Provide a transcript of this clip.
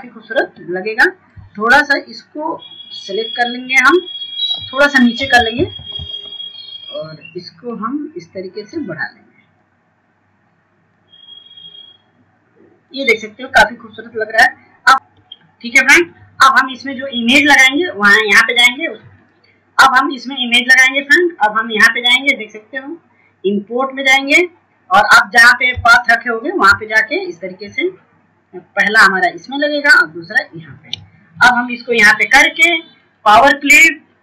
खूबसूरत लगेगा। थोड़ा सा इसको सेलेक्ट कर लेंगे, हम थोड़ा सा नीचे कर लेंगे और इसको हम इस तरीके से बढ़ा लेंगे। ये देख सकते हो काफी खूबसूरत लग रहा है। अब ठीक है फ्रेंड, अब हम इसमें जो इमेज लगाएंगे वहाँ यहाँ पे जाएंगे। अब हम इसमें इमेज लगाएंगे फ्रेंड। अब हम यहाँ पे जाएंगे, देख सकते हो इंपोर्ट में जाएंगे और आप जहाँ पे पाथ रखे होंगे वहाँ पे जाके इस तरीके से पहला हमारा इसमें लगेगा और दूसरा यहाँ पे। अब हम इसको यहाँ पे करके पावर क्लिप